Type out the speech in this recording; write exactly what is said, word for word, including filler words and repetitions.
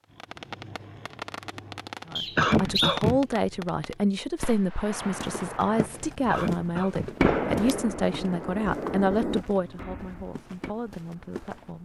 I took a whole day to write it, and you should have seen the postmistress's eyes stick out when I mailed it. At Euston Station they got out, and I left a boy to hold my horse and followed them onto the platform.